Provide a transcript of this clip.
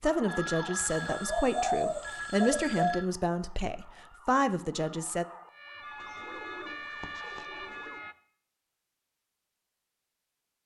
7 of the judges said that was quite true, and Mr. Hampden was bound to pay. 5 of the judges said